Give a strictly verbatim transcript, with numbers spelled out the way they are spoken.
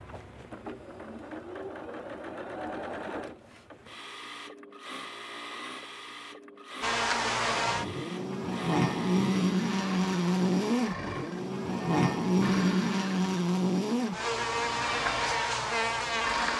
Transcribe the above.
(no speech)